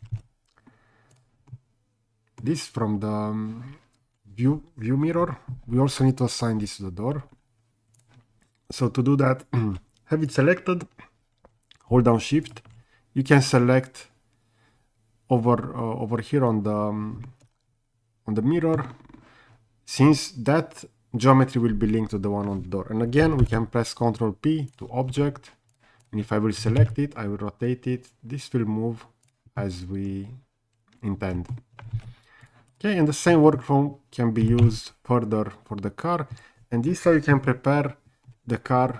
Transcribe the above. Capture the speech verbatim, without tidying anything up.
this from the um, view view mirror. We also need to assign this to the door. So to do that, have it selected, hold down Shift. You can select over uh, over here on the um, on the mirror, since that geometry will be linked to the one on the door. And again, we can press Control P to object, and if I will select it, I will rotate it. This will move as we intend. Okay, and the same workflow can be used further for the car, and this way you can prepare the car